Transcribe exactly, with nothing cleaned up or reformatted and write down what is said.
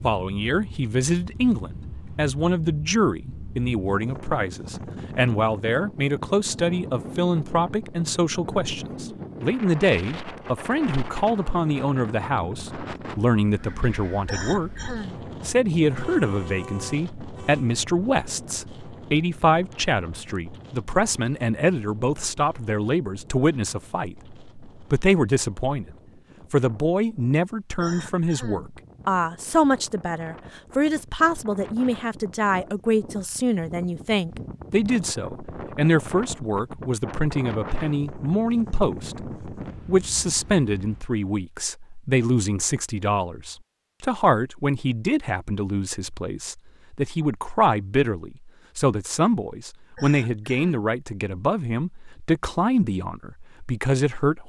Following year, he visited England as one of the jury in the awarding of prizes, and while there, made a close study of philanthropic and social questions. Late in the day, a friend who called upon the owner of the house, learning that the printer wanted work, said he had heard of a vacancy at Mister West's, eighty-five Chatham Street. The pressman and editor both stopped their labors to witness a fight, but they were disappointed, for the boy never turned from his work. Ah, so much the better, for it is possible that you may have to die a great deal sooner than you think. They did so, and their first work was the printing of a penny Morning Post, which suspended in three weeks, they losing sixty dollars. To Hart, when he did happen to lose his place, that he would cry bitterly, so that some boys, when they had gained the right to get above him, declined the honor because it hurt